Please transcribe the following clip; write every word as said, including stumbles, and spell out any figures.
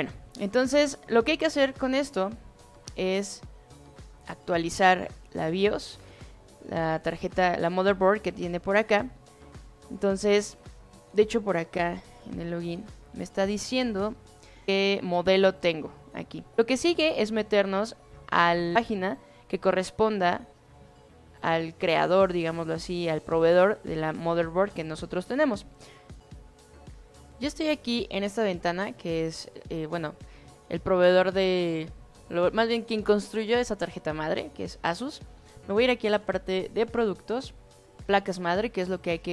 Bueno, entonces lo que hay que hacer con esto es actualizar la BIOS, la tarjeta, la motherboard que tiene por acá. Entonces, de hecho por acá en el login me está diciendo qué modelo tengo aquí. Lo que sigue es meternos a la página que corresponda al creador, digámoslo así, al proveedor de la motherboard que nosotros tenemos. Yo estoy aquí en esta ventana que es, eh, bueno, el proveedor de, lo, más bien quien construyó esa tarjeta madre, que es Asus. Me voy a ir aquí a la parte de productos, placas madre, que es lo que hay que